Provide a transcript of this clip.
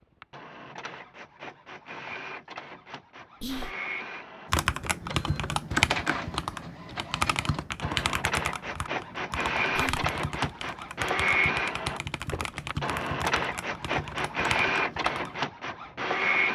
(no speech)